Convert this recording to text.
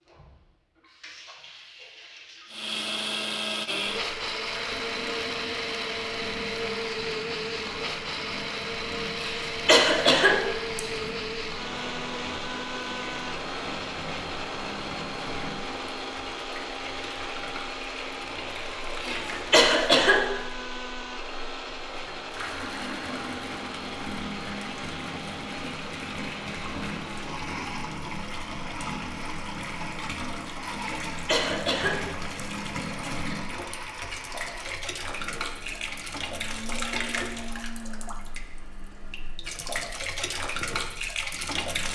(no speech)